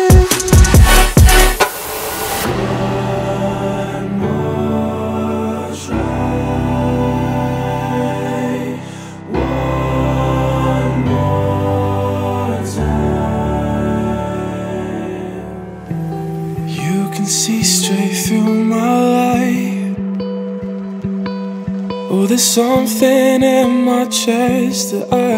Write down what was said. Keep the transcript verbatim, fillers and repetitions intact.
See straight through my life. Oh, there's something in my chest that I